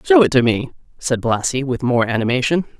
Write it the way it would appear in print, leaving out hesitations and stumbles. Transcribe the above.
"Show it to me," said Blassie with more animation.